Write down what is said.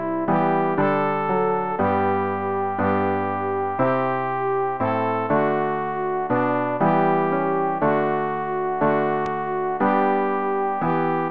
(no speech)